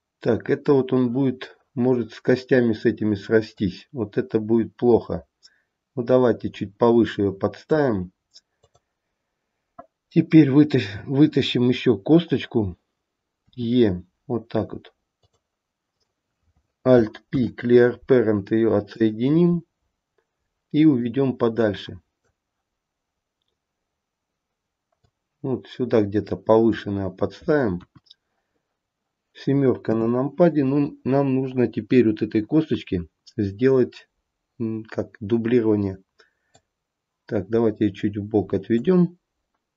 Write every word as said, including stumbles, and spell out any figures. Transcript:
Так, это вот он будет, может с костями с этими срастись. Вот это будет плохо. Ну давайте чуть повыше ее подставим. Теперь вытащ, вытащим еще косточку Е. Вот так вот. Alt-P, Clear Parent, ее отсоединим и уведем подальше. Вот сюда где-то повышенное подставим. Семерка на нампаде. Ну, нам нужно теперь вот этой косточки сделать как дублирование. Так, давайте чуть в бок отведем.